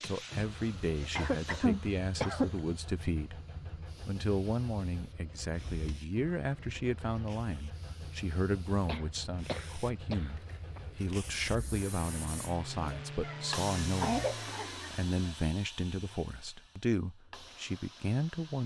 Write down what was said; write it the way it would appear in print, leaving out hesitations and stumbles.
So every day she had to take the asses to the woods to feed. Until one morning, exactly a year after she had found the lion, she heard a groan which sounded quite human. He looked sharply about him on all sides, but saw no one, and then vanished into the forest. She began to wonder